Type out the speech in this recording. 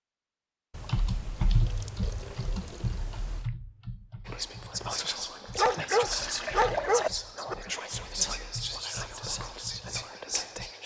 (no speech)